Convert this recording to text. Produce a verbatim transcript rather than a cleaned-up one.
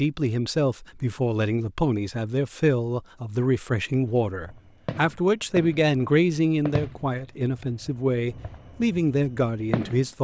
deeply himself before letting the ponies have their fill of the refreshing water, after which they began grazing in their quiet, inoffensive way, leaving their guardian to his thoughts.